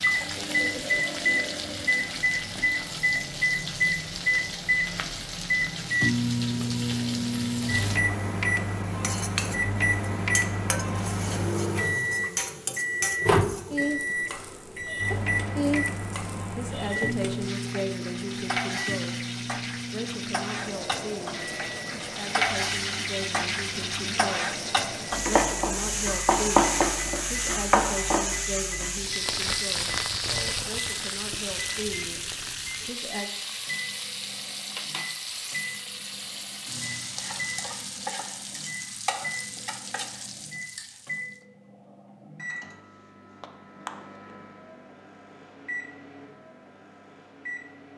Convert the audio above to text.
This agitation is greater than he can control. Rachel cannot help seeing it. This agitation is greater than he can control. Rachel cannot help seeing it. This agitation is greater than he can control. Rachel cannot help seeing it. This agitation.